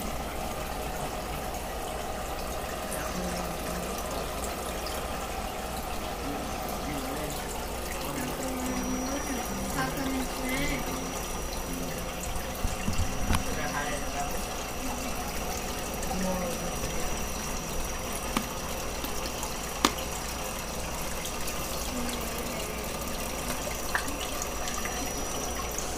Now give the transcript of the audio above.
(no speech)